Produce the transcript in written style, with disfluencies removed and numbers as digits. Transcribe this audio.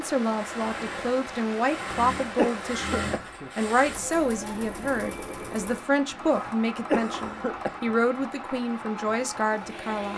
Sir Lancelot is clothed in white cloth of gold tissue, and right so as ye have heard, as the French book maketh mention. He rode with the Queen from Joyous Gard to Carlisle.